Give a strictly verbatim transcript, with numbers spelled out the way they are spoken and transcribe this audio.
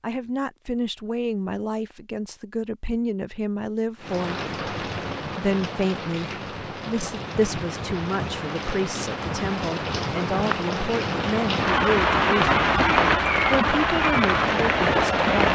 I have not finished weighing my life against the good opinion of him I live for." Then faintly, this, this was too much for the priests at the temple and all the important men who ruled Jerusalem, for people were making their beds together.